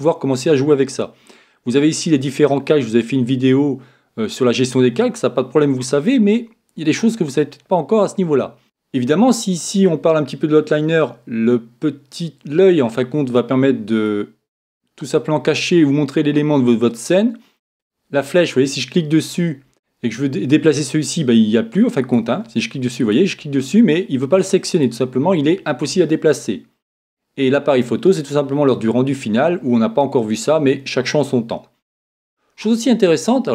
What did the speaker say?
pouvoir commencer à jouer avec ça. Vous avez ici les différents calques, je vous avais fait une vidéo sur la gestion des calques, ça n'a pas de problème, vous savez, mais il y a des choses que vous ne savez peut-être pas encore à ce niveau-là. Évidemment, si ici on parle un petit peu de l'outliner, l'œil en fin de compte va permettre de tout simplement cacher et vous montrer l'élément de votre scène. La flèche, vous voyez, si je clique dessus et que je veux déplacer celui-ci, il n'y a plus en fin de compte. Hein. Si je clique dessus, vous voyez, je clique dessus, mais il ne veut pas le sectionner, tout simplement, il est impossible à déplacer. Et l'appareil photo, c'est tout simplement lors du rendu final, où on n'a pas encore vu ça, mais chaque champ en son temps. Chose aussi intéressante,